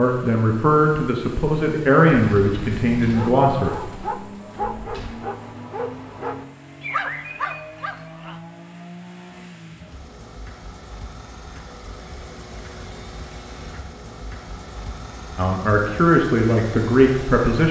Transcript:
then refer to the supposed Aryan roots contained in the glossary. Are curiously like the Greek preposition